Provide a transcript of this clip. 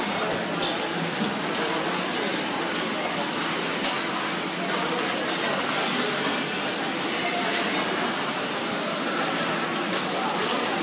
(no speech)